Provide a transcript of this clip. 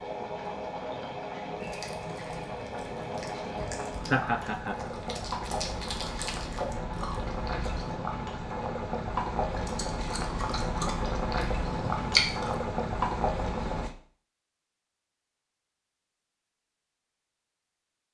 (no speech)